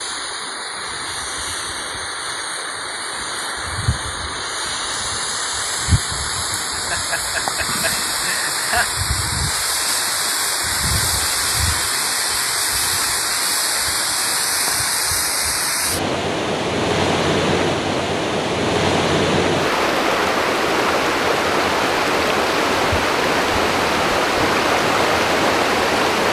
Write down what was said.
(no speech)